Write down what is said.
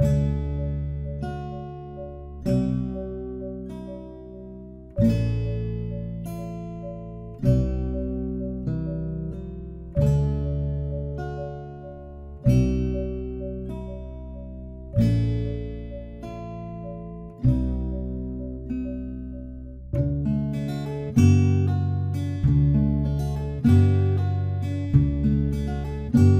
(no speech)